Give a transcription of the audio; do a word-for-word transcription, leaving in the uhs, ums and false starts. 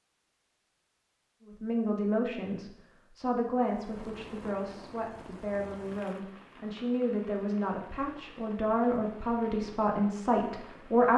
with mingled emotions, saw the glance with which the girl swept the bare little room, and she knew that there was not a patch or darn or poverty spot in sight or